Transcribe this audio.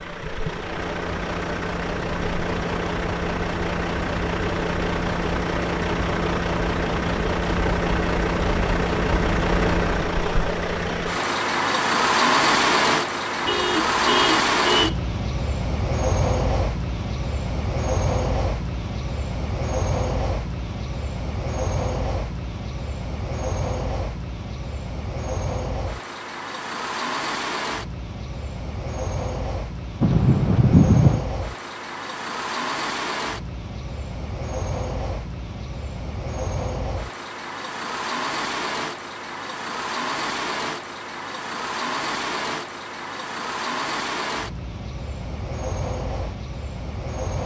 (no speech)